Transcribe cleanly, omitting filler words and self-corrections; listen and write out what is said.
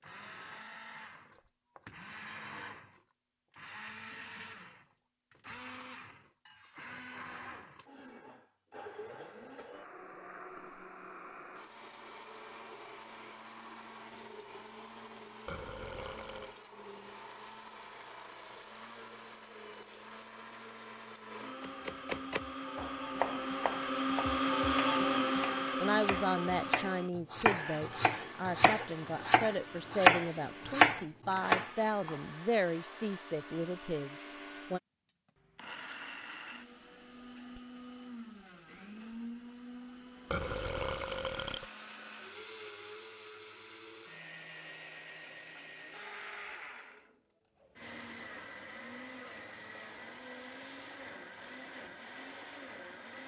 When I was on that Chinese pig boat, our captain got credit for saving about 25,000 very seasick little pigs.